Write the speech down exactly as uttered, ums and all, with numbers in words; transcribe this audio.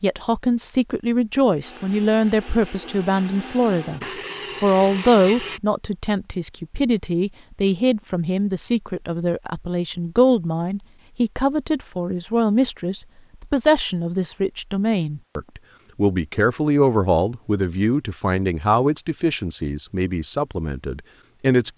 Yet Hawkins secretly rejoiced when he learned their purpose to abandon Florida. For although, not to tempt his cupidity, they hid from him the secret of their Appalachian gold mine, he coveted for his royal mistress the possession of this rich domain. Will be carefully overhauled with a view to finding how its deficiencies may be supplemented and its